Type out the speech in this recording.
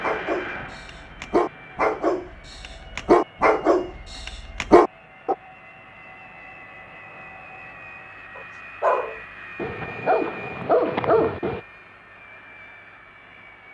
(no speech)